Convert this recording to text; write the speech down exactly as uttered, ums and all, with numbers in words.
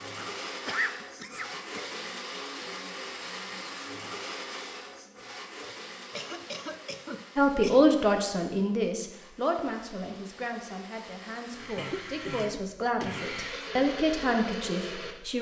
Healthy old Dodgson in this, Lord Maxwell and his grandson had their hands full. Dick Boyce was glad of it. Delicate handkerchief. She